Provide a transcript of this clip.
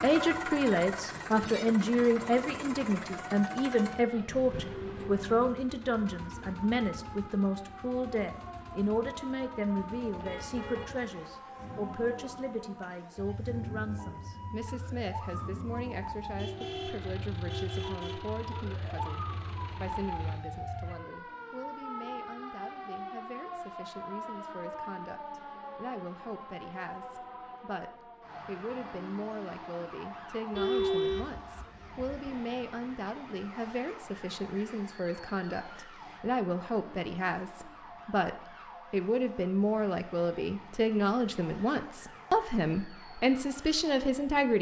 Aged prelates, after enduring every indignity and even every torture, were thrown into dungeons and menaced with the most cruel death, in order to make them reveal their secret treasures or purchase liberty by exorbitant ransoms. Mrs. Smith has this morning exercised the privilege of riches upon a poor decrepit cousin by sending me on business to London. Willoughby may undoubtedly have very sufficient reasons for his conduct, and I will hope that he has. But it would have been more like Willoughby to acknowledge them at once. Willoughby may undoubtedly have very sufficient reasons for his conduct, and I will hope that he has. But it would have been more like Willoughby to acknowledge them at once. Love him, and suspicion of his integrity